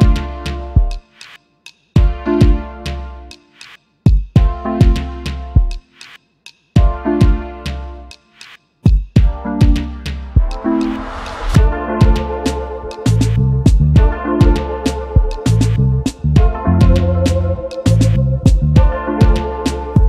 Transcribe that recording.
(no speech)